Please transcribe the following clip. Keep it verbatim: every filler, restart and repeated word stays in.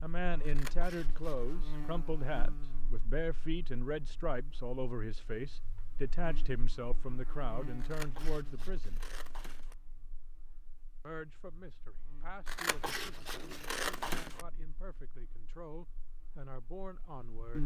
A man in tattered clothes, crumpled hat, with bare feet and red stripes all over his face, detached himself from the crowd and turned towards the prison. Urge from mystery, pass through a but imperfectly control, and are borne onward